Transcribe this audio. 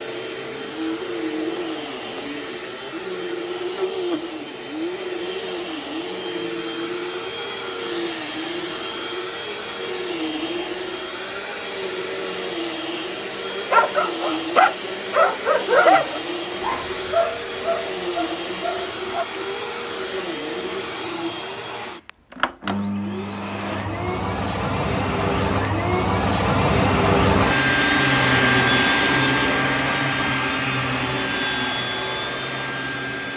(no speech)